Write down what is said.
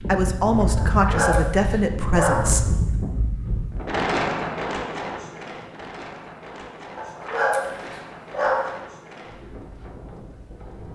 I was almost conscious of a definite presence.